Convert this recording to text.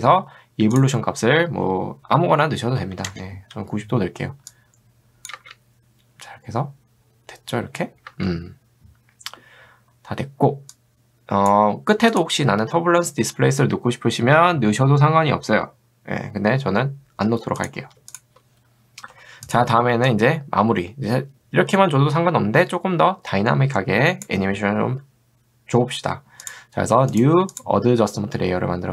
그래서 이볼루션 값을 뭐 아무거나 넣으셔도 됩니다. 네, 저는 90도 넣을게요. 자, 이렇게 해서 됐죠, 이렇게? 다 됐고, 끝에도 혹시 나는 터뷸런스 디스플레이스를 넣고 싶으시면 넣으셔도 상관이 없어요. 네, 근데 저는 안 넣도록 할게요. 자, 다음에는 이제 마무리. 이제 이렇게만 줘도 상관없는데 조금 더 다이나믹하게 애니메이션을 좀 줘봅시다. 자, 그래서 New Adjustment Layer를 만들어